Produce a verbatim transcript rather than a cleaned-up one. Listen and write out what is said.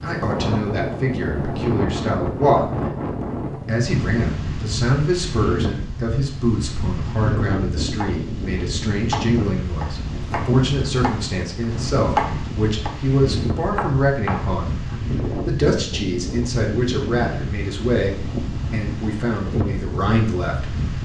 I ought to know that figure and peculiar style of walk. As he ran, the sound of his spurs and of his boots upon the hard ground of the street made a strange jingling noise, a fortunate circumstance in itself, which he was far from reckoning upon. The Dutch cheese, inside which a rat had made his way, and we found only the rind left,